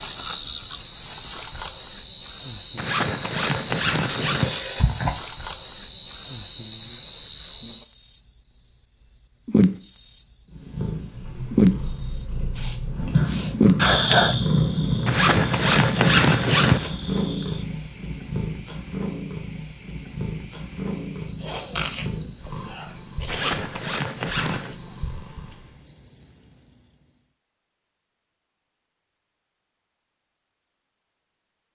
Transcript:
(no speech)